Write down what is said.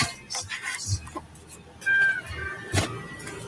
(no speech)